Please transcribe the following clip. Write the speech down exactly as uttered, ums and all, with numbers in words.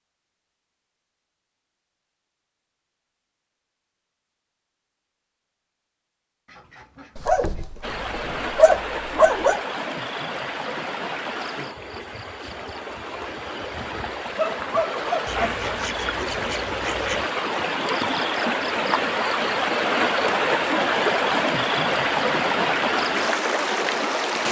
(no speech)